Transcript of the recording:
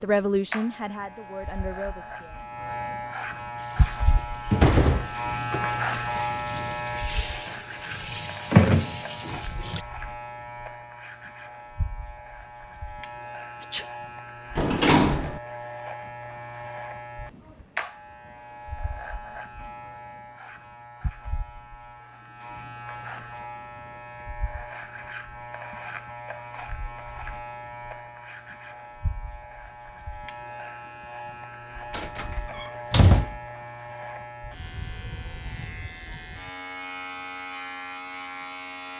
The revolution had the word under Robespierre.